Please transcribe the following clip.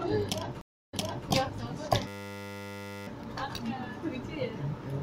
(no speech)